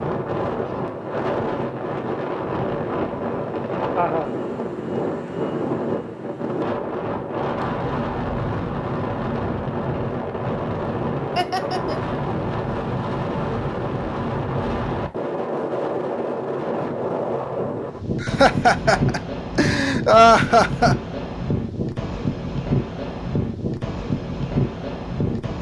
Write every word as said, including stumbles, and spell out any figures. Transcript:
Aha.